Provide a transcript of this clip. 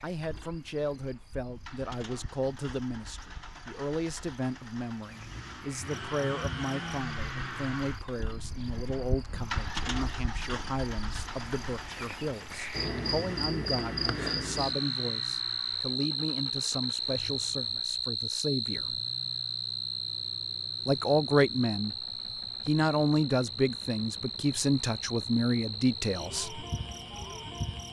I had from childhood felt that I was called to the ministry. The earliest event of memory is the prayer of my father at family prayers in the little old cottage in the Hampshire Highlands of the Berkshire Hills, calling on God with a sobbing voice to lead me into some special service for the Savior. Like all great men, he not only does big things but keeps in touch with myriad details.